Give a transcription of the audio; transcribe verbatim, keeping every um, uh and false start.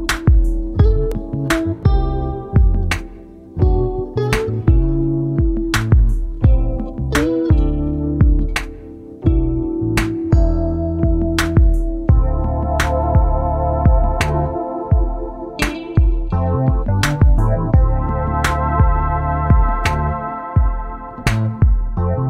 (no speech)